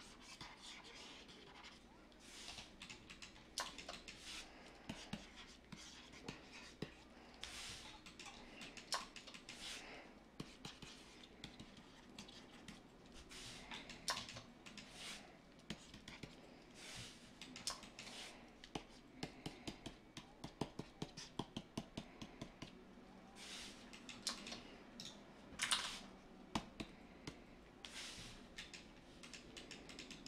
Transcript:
(no speech)